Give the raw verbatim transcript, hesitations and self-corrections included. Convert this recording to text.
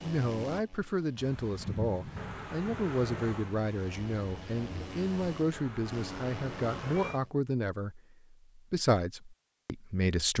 No, I prefer the gentlest of all. I never was a very good rider, as you know, and in my grocery business I have got more awkward than ever. Besides, I made a